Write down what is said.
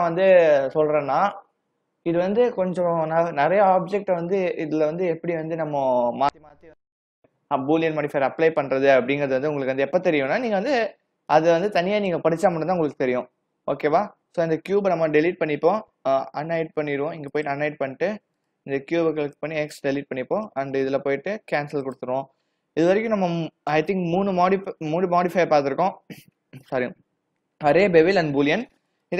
வந்து சொல்றேன்னா, இது வந்து கொஞ்சம் நிறைய ஆப்ஜெக்ட் வந்து இதுல வந்து எப்படி வந்து நம்ம மாத்தி பூலியன் மாடிஃபையர் அப்ளை பண்றது அப்படிங்கிறது வந்து உங்களுக்கு வந்து எப்ப தெரியும்னா, நீங்க வந்து அது வந்து தனியா நீங்க படிச்சா மட்டும் தான் உங்களுக்கு தெரியும். ஓகேவா? ஸோ இந்த கியூபை நம்ம டெலீட் பண்ணிப்போம், அன்ஹைட் பண்ணிடுவோம். இங்க போயிட்டு அன்ஹைட் பண்ணிட்டு இந்த கியூபை கிளிக் பண்ணி எக்ஸ் டெலீட் பண்ணிப்போம். அண்ட் இதுல போயிட்டு கேன்சல் கொடுத்துருவோம். இது வரைக்கும் நம்ம ஐ திங்க் 3 மாடிஃபையர் பார்த்துருக்கோம். Sorry, array, பெவில் and Boolean.